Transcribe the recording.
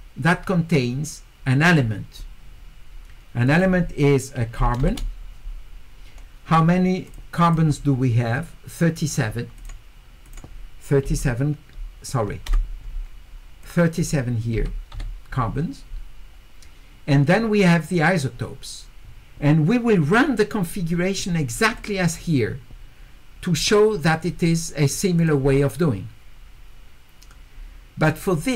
that contains an element. An element is a carbon. How many carbons do we have? 37 here, carbons. And then we have the isotopes. And we will run the configuration exactly as here to show that it is a similar way of doing. But for this,